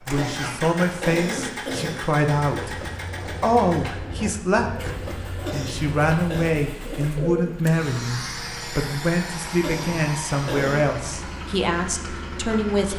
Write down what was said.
When she saw my face, she cried out, "Oh, he's black!" And she ran away and wouldn't marry me, but went to sleep again somewhere else. He asked, turning with